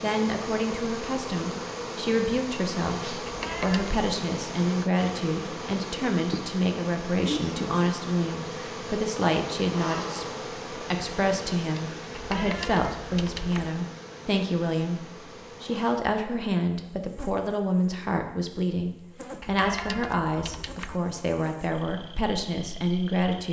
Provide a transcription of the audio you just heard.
Then, according to her custom, she rebuked herself for her pettishness and ingratitude, and determined to make a reparation to honest William for the slight she had not expressed to him, but had felt for his piano. "Thank you, William." She held out her hand, but the poor little woman's heart was bleeding, and as for her eyes, of course they were at their work. Pettishness and ingratitude